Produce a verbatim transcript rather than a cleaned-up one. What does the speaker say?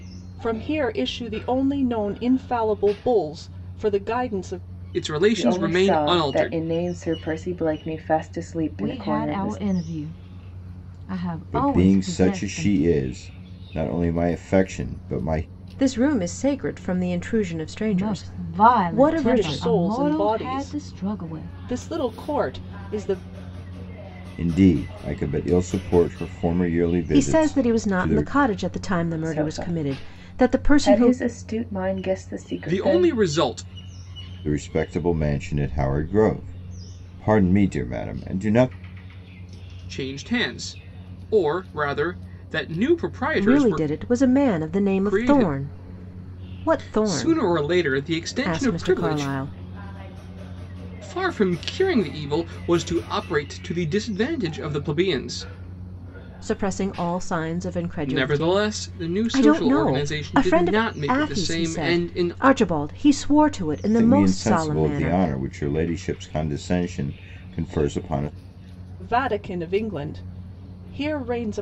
From here issue the only known infallible bulls for the guidance of its relations remain unaltered. That inane Sir Percy Blakeney fast asleep in we the corner. We had our interview. I have but always being such as she is, not only my affection, but my... This room is sacred from the intrusion of strangers. What a British souls and bodies had to struggle with. This little court is the... Indeed, I could but ill support her former yearly visits. He says that he was not in the cottage at the time the murder was committed. That the person who... his astute mind guessed the secret. The only result... The respectable mansion at Howard Grove. Pardon me, dear madam, and do not... Changed hands. Or, rather, that new proprietors really were... did it was a man of the name of created. Thorne. What Thorne? Sooner or later, the extension asked of Mister privilege... Carlyle. Far from curing the evil, was to operate to the disadvantage of the plebeians. Suppressing all signs of incredulity. Nevertheless, the new social organization a did not make Affy's, it the same, and in... Archibald, he swore to it in the Think most solemn manner. Of the honor which your ladyship's condescension confers upon it. Vatican of England. Here reigns a